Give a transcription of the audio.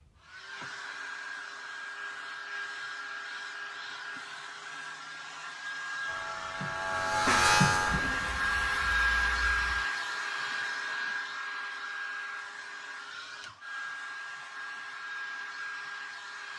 (no speech)